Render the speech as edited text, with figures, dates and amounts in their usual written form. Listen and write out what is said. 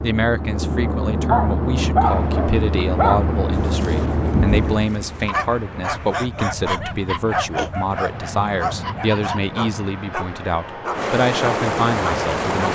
The Americans frequently term what we should call cupidity a laudable industry, and they blame as faint-heartedness what we consider to be the virtue of moderate desires. The others may easily be pointed out, but I shall confine myself to the most